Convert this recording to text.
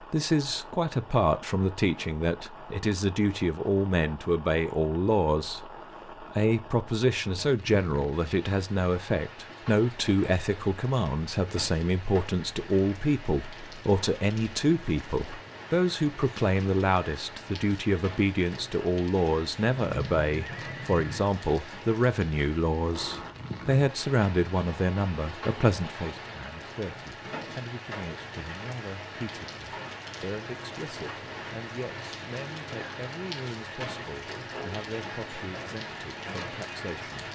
This is quite apart from the teaching that it is the duty of all men to obey all laws, a proposition so general that it has no effect. No two ethical commands have the same importance to all people, or to any two people. Those who proclaim the loudest the duty of obedience to all laws never obey, for example, the revenue laws. They had surrounded one of their number, a pleasant-faced man of 30, and were giving it to him rather heatedly. They're explicit, and yet men take every means possible to have their property exempted from taxation.